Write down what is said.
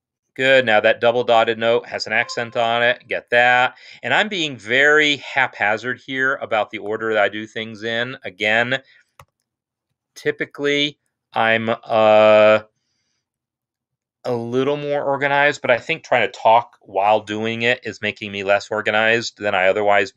Good. Now that double dotted note has an accent on it. Get that. And I'm being very haphazard here about the order that I do things in. Again, typically I'm a little more organized, but I think trying to talk while doing it is making me less organized than I otherwise